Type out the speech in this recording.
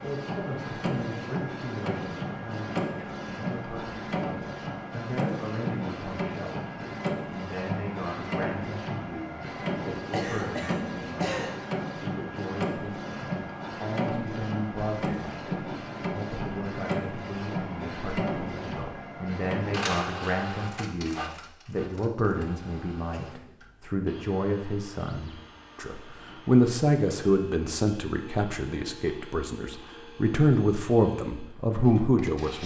처음에 듣기는 have you ever already on the shelf and then they got random to take over to deploy this all different projects all deployed directly in this particular window and then they got random to you that your burdens may be light through the joy of his son. When the Sagas who had been sent to recapture the escaped prisoners returned with 4 of them, of whom Hooja was